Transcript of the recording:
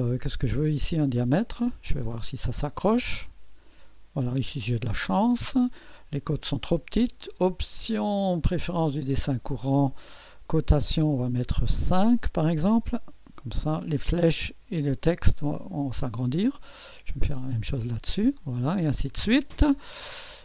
Qu'est-ce que je veux ici? Un diamètre. Je vais voir si ça s'accroche. Voilà, ici j'ai de la chance. Les cotes sont trop petites. Option, préférence du dessin courant. Cotation, on va mettre 5 par exemple. Comme ça, les flèches et le texte vont s'agrandir. Je vais faire la même chose là-dessus. Voilà, et ainsi de suite.